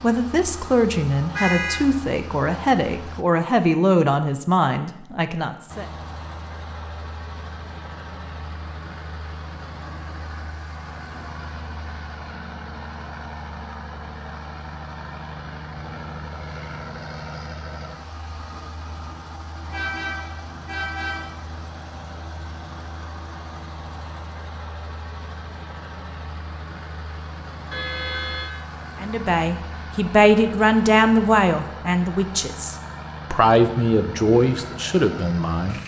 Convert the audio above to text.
Whether this clergyman had a toothache or a headache or a heavy load on his mind, I cannot say. And obey, he bade it run down the Whale and the witches. Deprived me of joys that should have been mine.